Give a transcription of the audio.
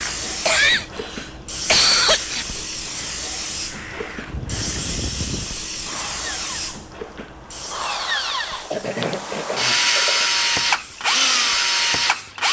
(no speech)